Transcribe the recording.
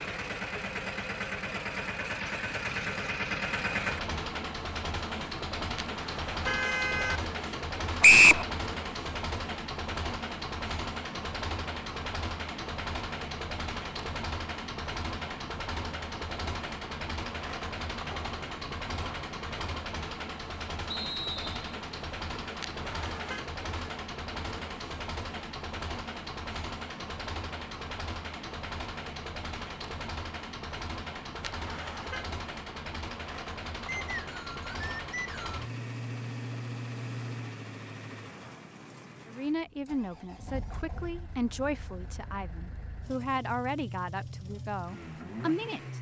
Irina Ivanovna said quickly and joyfully to Ivan, who had already got up to go, "A minute!